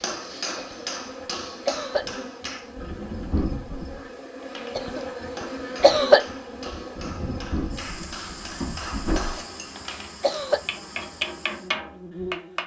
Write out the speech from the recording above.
(no speech)